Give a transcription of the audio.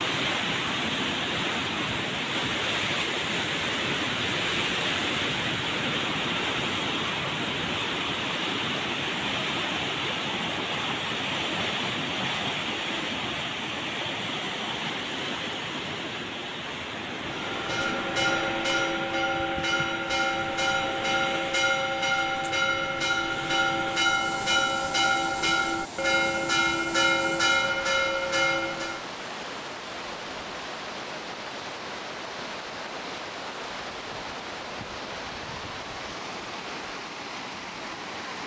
(no speech)